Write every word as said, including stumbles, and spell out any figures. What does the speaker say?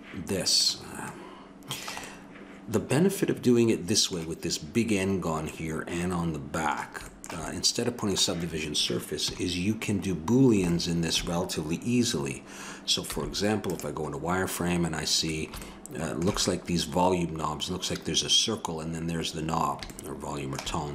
this. Uh, the benefit of doing it this way with this big end gone here and on the back, uh, instead of putting a subdivision surface, is you can do booleans in this relatively easily. So for example, if I go into wireframe and I see uh, looks like these volume knobs, looks like there's a circle and then there's the knob or volume or tone.